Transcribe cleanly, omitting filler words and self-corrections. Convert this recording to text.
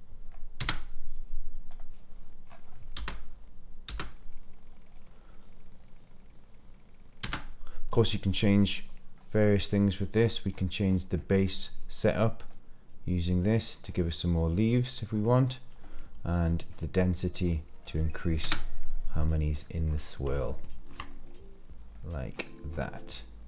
Of course, you can change various things with this. We can change the base setup using this to give us some more leaves if we want, and the density to increase how many's in the swirl, like that.